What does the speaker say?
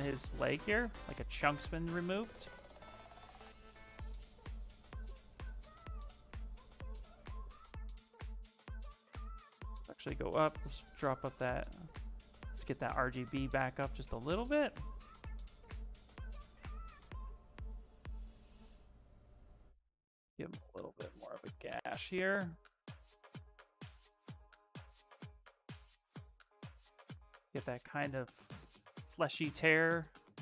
his leg here, like a chunk's been removed. Actually go up, let's drop up that, let's get that RGB back up just a little bit. Give him a little bit more of a gash here. Get that kind of fleshy tear